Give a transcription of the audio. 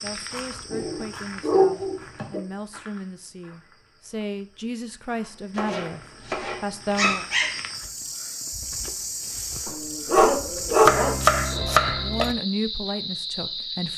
thou sayest earthquake in the south, and maelstrom in the sea. Say, Jesus Christ of Nazareth, hast thou not? Warren a new politeness took, and